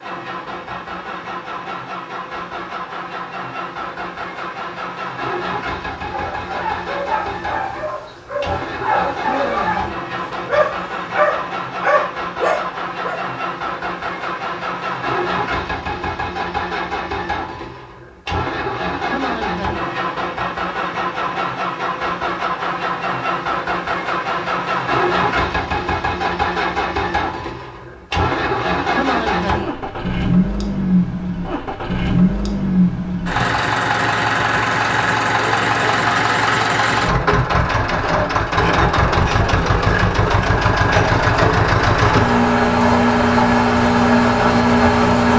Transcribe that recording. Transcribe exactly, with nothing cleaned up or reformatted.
(no speech)